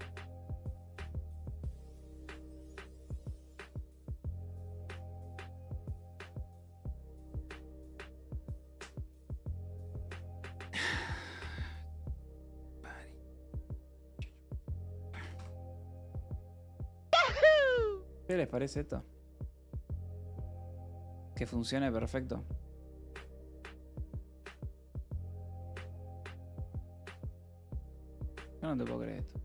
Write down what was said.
¿Qué les parece esto? Que funcione perfecto. Yo no te puedo creer esto.